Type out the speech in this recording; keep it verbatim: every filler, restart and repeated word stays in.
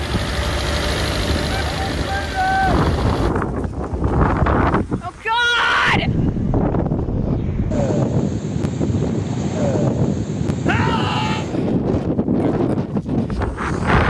(no speech)